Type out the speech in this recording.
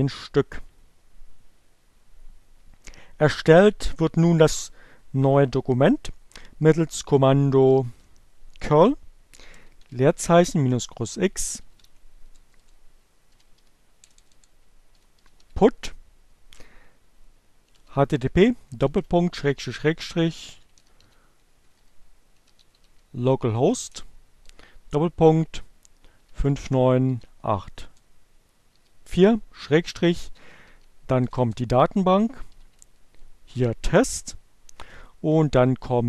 Stück. Erstellt wird nun das neue Dokument mittels Kommando curl Leerzeichen -X put http localhost 5984 dann kommt die Datenbank, hier Test, und dann kommt